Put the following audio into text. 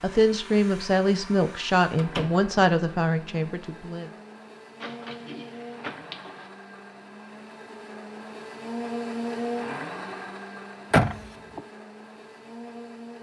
A thin stream of Sally's milk shot in from one side of the firing chamber to blend.